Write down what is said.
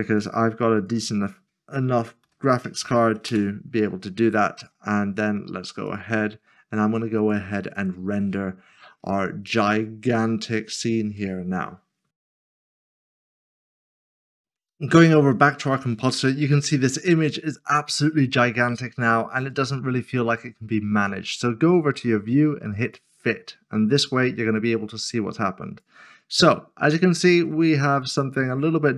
because I've got a decent enough graphics card to be able to do that. And then let's go ahead, and I'm going to go ahead and render our gigantic scene here now. Going over back to our compositor, you can see this image is absolutely gigantic now, and it doesn't really feel like it can be managed. So go over to your view and hit fit, and this way you're going to be able to see what's happened. So as you can see, we have something a little bit